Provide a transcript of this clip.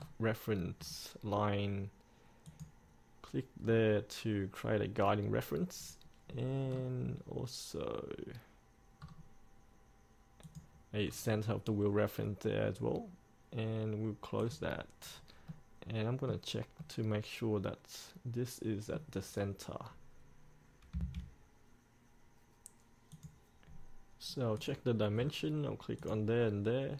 reference line, click there to create a guiding reference, and also a center of the wheel reference there as well, and we'll close that. And I'm gonna check to make sure that this is at the center. So I'll check the dimension, I'll click on there and there,